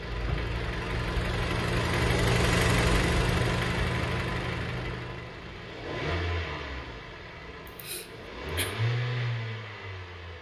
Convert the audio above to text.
(no speech)